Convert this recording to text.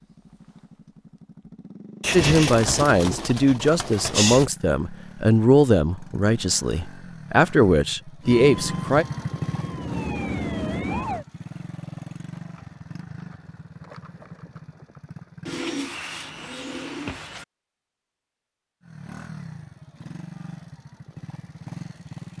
him by signs to do justice amongst them and rule them righteously. After which the apes cried.